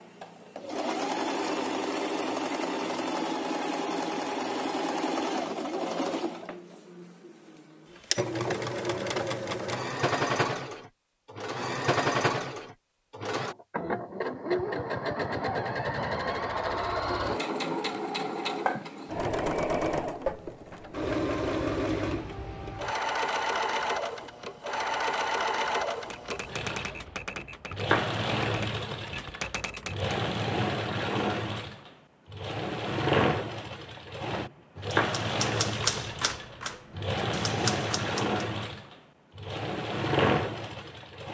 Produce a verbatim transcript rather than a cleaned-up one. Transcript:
(no speech)